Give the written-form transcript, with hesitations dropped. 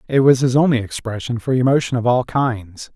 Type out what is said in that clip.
It was his only expression for emotion of all kinds.